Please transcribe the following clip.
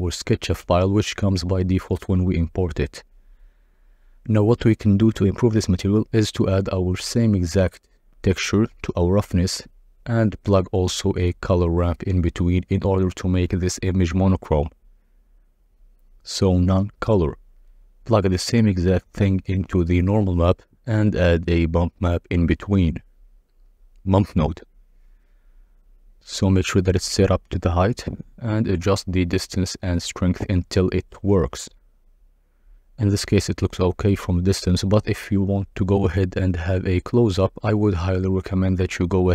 or SketchUp file, which comes by default when we import it. Now what we can do to improve this material is to add our same exact texture to our roughness and plug also a color ramp in between in order to make this image monochrome. So non-color. Plug the same exact thing into the normal map and add a bump map in between. Bump node. So make sure that it's set up to the height and adjust the distance and strength until it works. In this case it looks okay from a distance, but if you want to go ahead and have a close-up, I would highly recommend that you go